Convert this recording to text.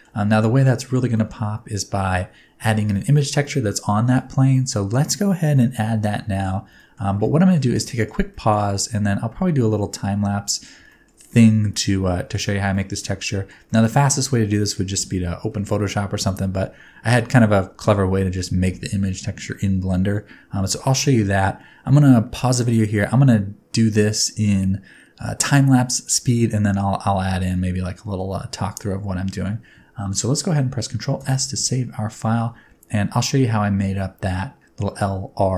Now the way that's really going to pop is by adding in an image texture that's on that plane. So let's go ahead and add that now. But what I'm going to do is take a quick pause, and then I'll probably do a little time-lapse thing to show you how I make this texture. Now the fastest way to do this would just be to open Photoshop or something, but I had kind of a clever way to just make the image texture in Blender. So I'll show you that. I'm going to pause the video here. I'm going to do this in time-lapse speed, and then I'll add in maybe like a little talk through of what I'm doing. So let's go ahead and press Ctrl S to save our file, and I'll show you how I made up that little LR